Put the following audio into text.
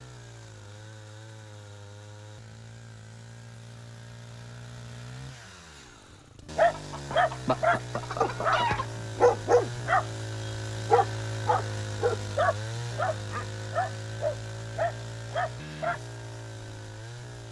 (no speech)